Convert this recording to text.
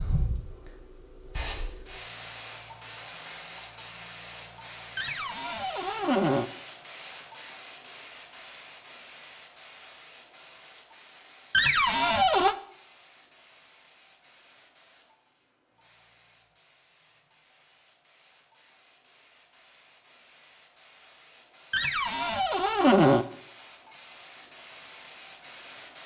(no speech)